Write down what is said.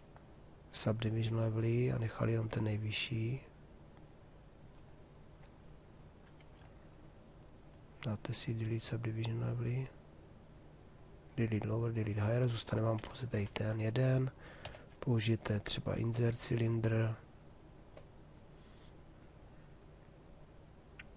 subdivision levely a nechali jenom ten nejvyšší. Dáte si delete subdivision levely, delete lower, delete higher, zůstane vám pouze tady ten jeden. Použijete třeba insert cylinder.